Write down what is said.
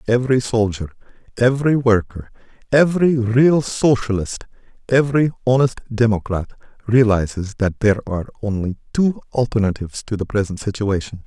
every soldier, every worker, every real socialist, every honest Democrat realizes that there are only two alternatives to the present situation.